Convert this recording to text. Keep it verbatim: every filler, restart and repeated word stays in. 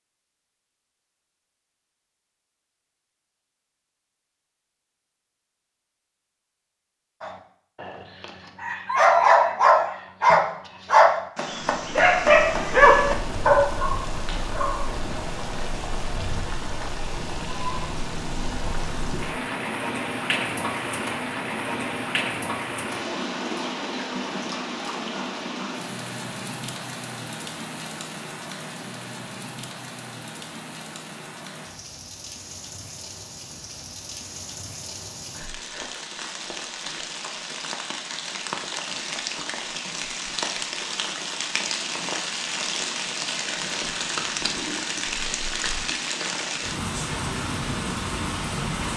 (no speech)